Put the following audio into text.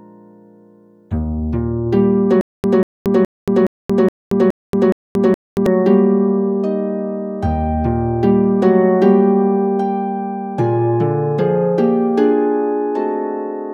(no speech)